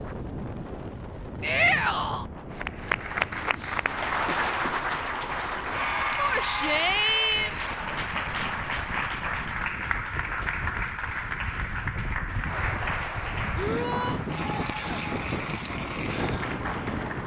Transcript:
For shame.